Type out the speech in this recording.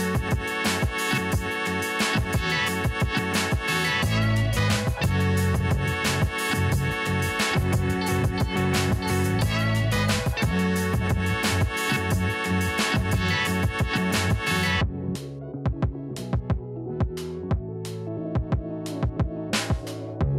(no speech)